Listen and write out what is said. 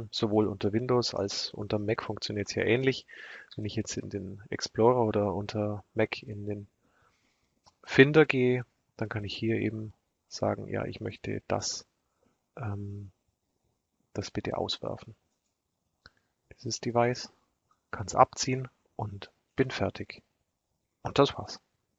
sowohl unter Windows als unter Mac funktioniert es ja ähnlich. Wenn ich jetzt in den Explorer oder unter Mac in den Finder gehe, dann kann ich hier eben sagen, ja, ich möchte das bitte auswerfen. Dieses Device, kann es abziehen und bin fertig. Und das war's.